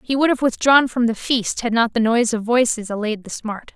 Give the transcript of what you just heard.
He would have withdrawn from the feast had not the noise of voices allayed the smart.